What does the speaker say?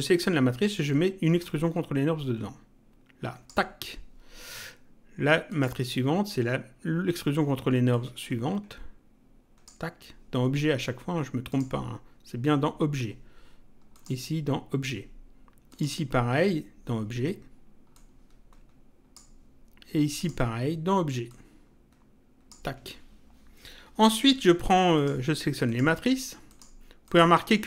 Je sélectionne la matrice et je mets une extrusion contre les NURBS dedans. Là, tac. La matrice suivante, c'est l'extrusion contre les NURBS suivante. Tac. Dans objet à chaque fois, hein, je ne me trompe pas. Hein. C'est bien dans objet. Ici, dans objet. Ici, pareil, dans objet. Et ici, pareil, dans objet. Tac. Ensuite, je sélectionne les matrices. Vous pouvez remarquer que